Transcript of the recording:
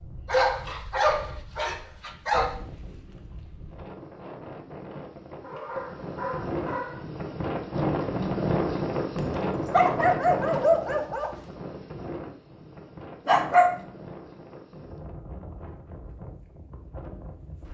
(no speech)